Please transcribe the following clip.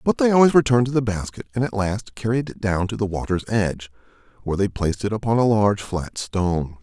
But they always returned to the basket and at last carried it down to the water's edge, where they placed it upon a large flat stone.